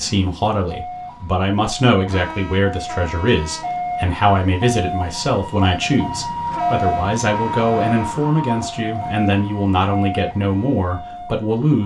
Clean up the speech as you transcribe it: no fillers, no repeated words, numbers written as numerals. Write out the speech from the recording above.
seem haughtily, but I must know exactly where this treasure is, and how I may visit it myself when I choose. Otherwise I will go and inform against you, and then you will not only get no more, but will lose